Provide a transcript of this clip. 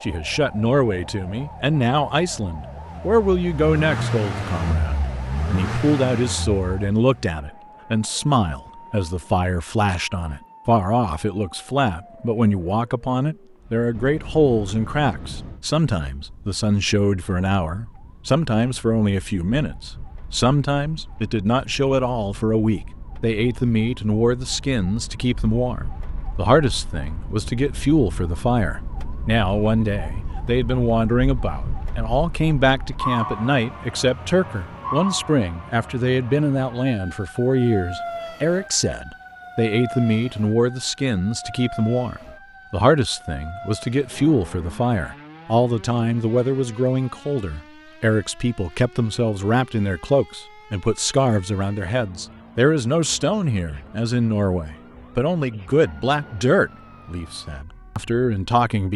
She has shut Norway to me, and now Iceland. Where will you go next, old comrade? And he pulled out his sword and looked at it, and smiled as the fire flashed on it. Far off it looks flat, but when you walk upon it, there are great holes and cracks. Sometimes the sun showed for an hour, sometimes for only a few minutes. Sometimes it did not show at all for a week. They ate the meat and wore the skins to keep them warm. The hardest thing was to get fuel for the fire. Now, one day, they had been wandering about, and all came back to camp at night except Tyrker. One spring, after they had been in that land for 4 years, Eric said, they ate the meat and wore the skins to keep them warm. The hardest thing was to get fuel for the fire. All the time, the weather was growing colder. Eric's people kept themselves wrapped in their cloaks and put scarves around their heads. There is no stone here, as in Norway, but only good black dirt, Leif said. After and talking